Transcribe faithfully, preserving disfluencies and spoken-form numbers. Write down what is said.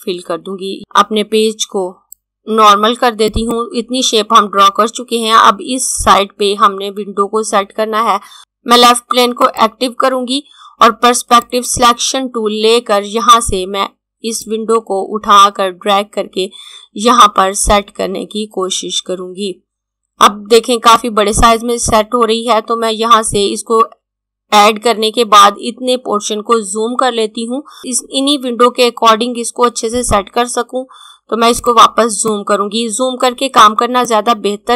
Fill कर दूंगी। अपने पेज को नॉर्मल कर देती हूँ। इतनी शेप हम ड्रॉ कर चुके हैं। अब इस साइड पे हमने विंडो को सेट करना है। मैं लेफ्ट प्लेन को एक्टिव करूंगी और पर्सपेक्टिव सिलेक्शन टूल लेकर यहाँ से मैं इस विंडो को उठाकर ड्रैग करके यहाँ पर सेट करने की कोशिश करूंगी। अब देखें काफी बड़े साइज में सेट हो रही है, तो मैं यहाँ से इसको ऐड करने के बाद इतने पोर्शन को जूम कर लेती हूँ। इस इन्हीं विंडो के अकॉर्डिंग इसको अच्छे से सेट कर सकूं, तो मैं इसको वापस जूम करूंगी। जूम करके काम करना ज्यादा बेहतर